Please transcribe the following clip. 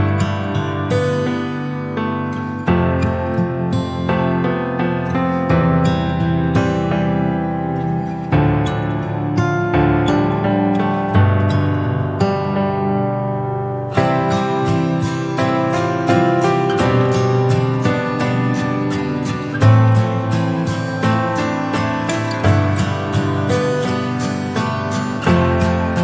(no speech)